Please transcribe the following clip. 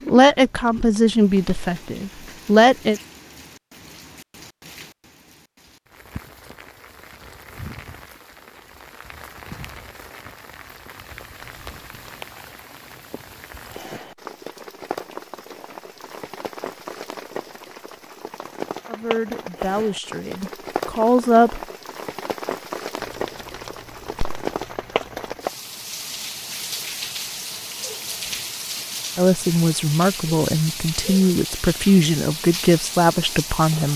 Let a composition be defective. Let it... Covered balustrade calls up Ellison was remarkable and continued its profusion of good gifts lavished upon him.